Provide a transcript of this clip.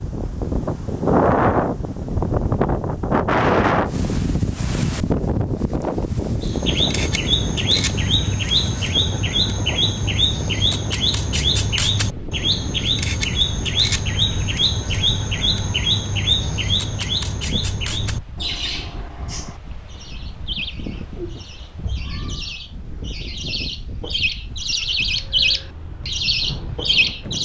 (no speech)